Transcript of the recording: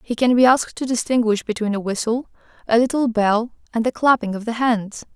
He can be asked to distinguish between a whistle, a little bell, and the clapping of the hands.